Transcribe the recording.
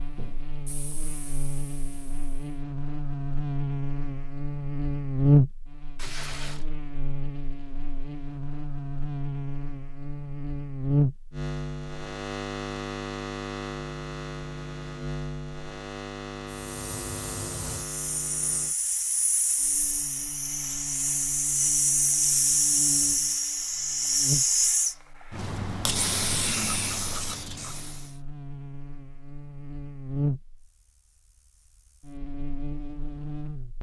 (no speech)